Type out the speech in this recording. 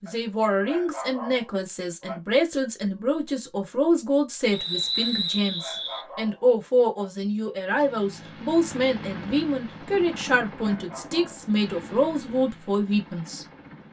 They wore rings and necklaces and bracelets and brooches of rose gold set with pink gems. And all four of the new arrivals, both men and women, carried sharp-pointed sticks made of rosewood for weapons.